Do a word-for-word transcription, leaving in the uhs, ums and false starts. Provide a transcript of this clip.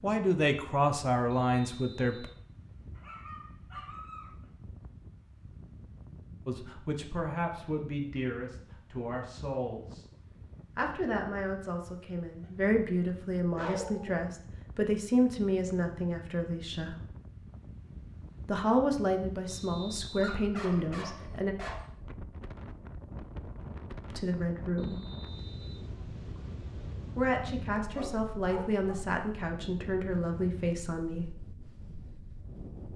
Why do they cross our lines with their... which perhaps would be dearest to our souls? After that, my aunts also came in, very beautifully and modestly dressed, but they seemed to me as nothing after Alicia. The hall was lighted by small, square-paned windows and a to the red room. Whereat she cast herself lithely on the satin couch and turned her lovely face on me.